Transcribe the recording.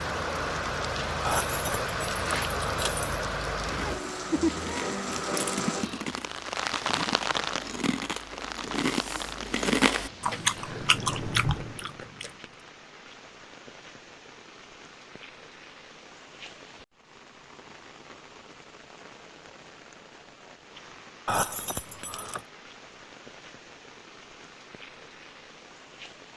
(no speech)